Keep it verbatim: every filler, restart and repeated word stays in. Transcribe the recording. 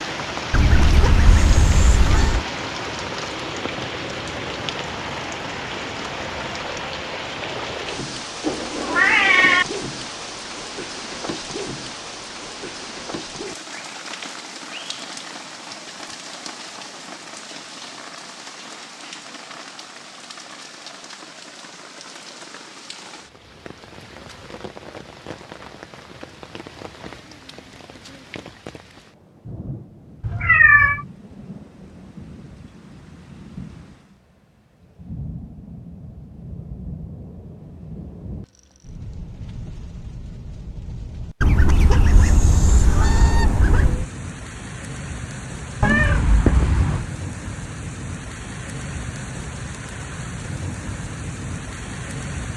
(no speech)